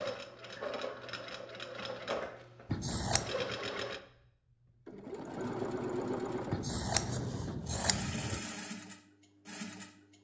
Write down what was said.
(no speech)